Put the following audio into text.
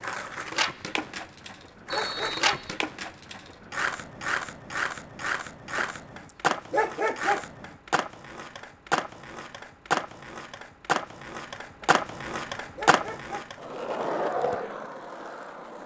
(no speech)